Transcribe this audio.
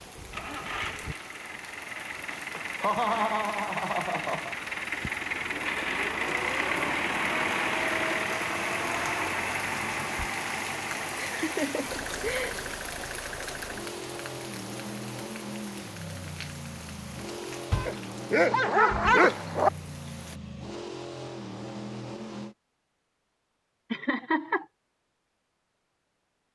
(no speech)